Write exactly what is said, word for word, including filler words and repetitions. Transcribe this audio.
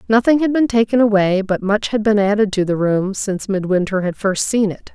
Nothing had been taken away, but much had been added to the room since Midwinter had first seen it.